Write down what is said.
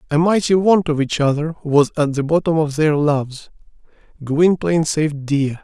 A mighty want of each other was at the bottom of their loves. Gwynplaine saved Dea.